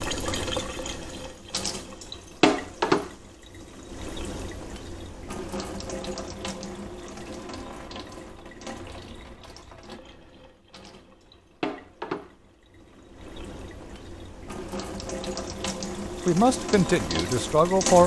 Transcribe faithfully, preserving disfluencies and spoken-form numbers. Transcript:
We must continue to struggle for